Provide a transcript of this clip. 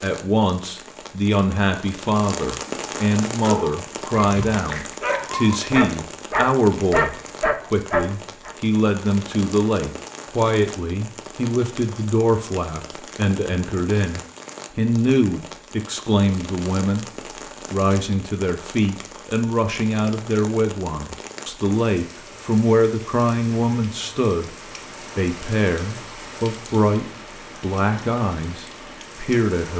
At once the unhappy father and mother cried out, "'Tis he, our boy!" Quickly he led them to the lake. Quietly he lifted the door flap and entered in. "Hinnu!" exclaimed the women, rising to their feet and rushing out of their wigwams. The lake, from where the crying woman stood, a pair of bright black eyes peered at her.